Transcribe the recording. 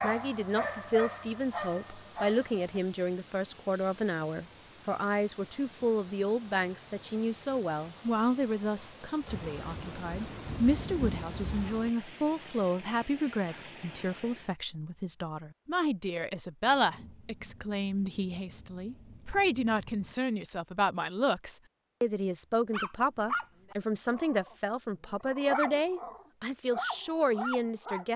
Maggie did not fulfill Stephen's hope by looking at him during the first quarter of an hour. Her eyes were too full of the old banks that she knew so well. While they were thus comfortably occupied, Mr. Woodhouse was enjoying a full flow of happy regrets and tearful affection with his daughter. "My dear Isabella," exclaimed he hastily, "pray do not concern yourself about my looks. That he has spoken to Papa, and from something that fell from Papa the other day, I feel sure he and Mr.